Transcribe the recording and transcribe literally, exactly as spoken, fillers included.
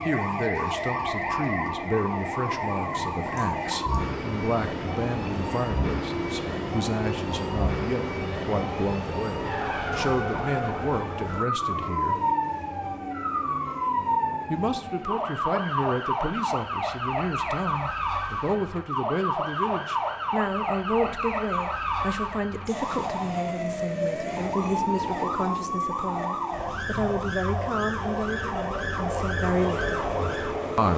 Here and there, stumps of trees bearing the fresh marks of an axe, and black abandoned fireplaces, whose ashes had not yet been quite blown away, showed that men had worked and rested here. "You must report your finding her at the police office in the nearest town, or go with her to the bailiff of the village." "No, I won't give way. I shall find it difficult to behave in the same way to her with this miserable consciousness upon me, but I will be very calm and very quiet, and say very little."